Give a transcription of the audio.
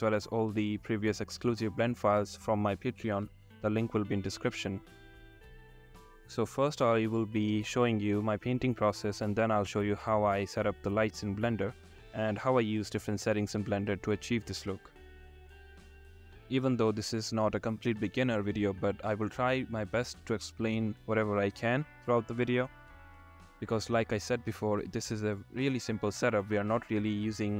well as all the previous exclusive blend files from my Patreon. The link will be in description. So first I will be showing you my painting process, and then I'll show you how I set up the lights in Blender and how I use different settings in Blender to achieve this look. Even though this is not a complete beginner video, but I will try my best to explain whatever I can throughout the video. Because like I said before, this is a really simple setup. We are not really using